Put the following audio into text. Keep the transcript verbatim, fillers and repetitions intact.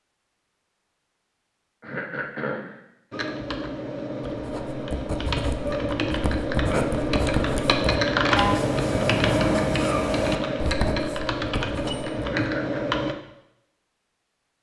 (no speech)